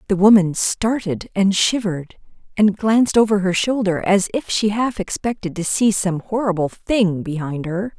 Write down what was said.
The woman started and shivered, and glanced over her shoulder as if she half expected to see some horrible thing behind her.